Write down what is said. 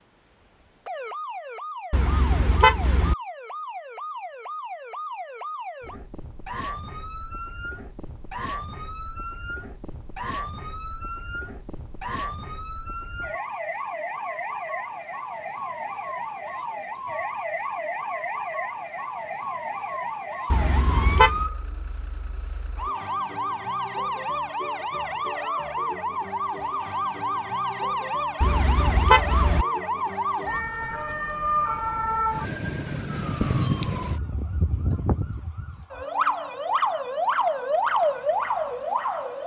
(no speech)